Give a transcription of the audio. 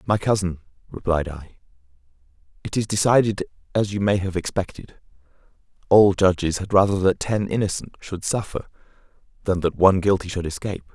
"My cousin," replied I, "it is decided as you may have expected. All judges had rather that 10 innocent should suffer than that 1 guilty should escape.